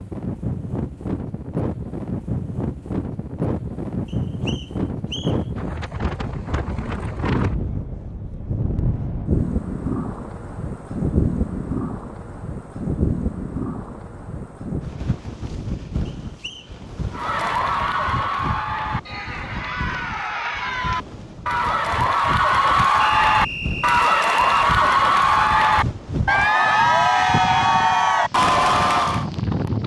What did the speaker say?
(no speech)